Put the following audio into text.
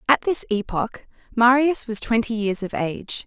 At this epoch, Marius was 20 years of age.